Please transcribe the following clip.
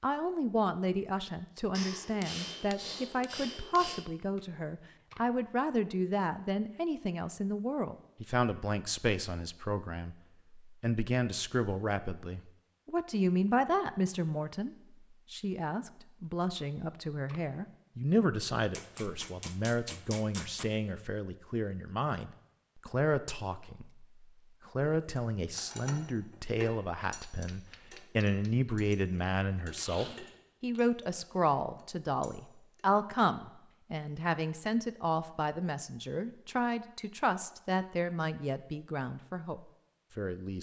I only want Lady Ushant to understand that if I could possibly go to her, I would rather do that than anything else in the world." He found a blank space on his program and began to scribble rapidly. "What do you mean by that, Mr. Morton?" she asked, blushing up to her hair. "You never decide at first while the merits of going or staying are fairly clear in your mind. Clara talking. Clara telling a slender tale of a hatpin and an inebriated man and herself." He wrote a scrawl to Dolly, "I'll come," and having sent it off by the messenger, tried to trust that there might yet be ground for hope. "Very least